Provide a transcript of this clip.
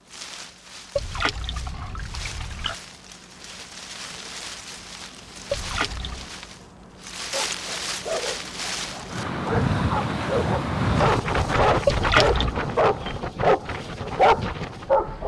(no speech)